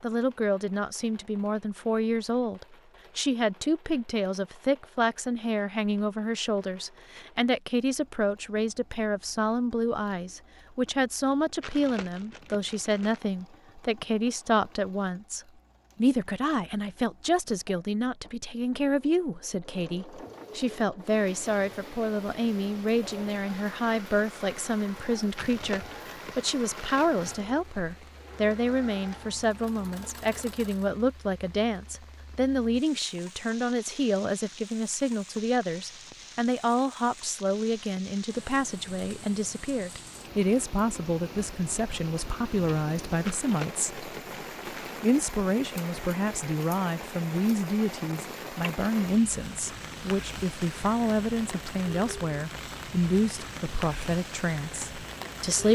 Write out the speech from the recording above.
The little girl did not seem to be more than 4 years old. She had 2 pigtails of thick flaxen hair hanging over her shoulders, and at Katie's approach raised a pair of solemn blue eyes, which had so much appeal in them, though she said nothing, that Katie stopped at once. "Neither could I, and I felt just as guilty not to be taking care of you," said Katie. She felt very sorry for poor little Amy, raging there in her high berth like some imprisoned creature, but she was powerless to help her. There they remained for several moments, executing what looked like a dance. Then the leading shoe turned on its heel as if giving a signal to the others, and they all hopped slowly again into the passageway and disappeared. It is possible that this conception was popularized by the Semites. Inspiration was perhaps derived from these deities by burning incense, which, if we follow evidence obtained elsewhere, induced the prophetic trance. To sleep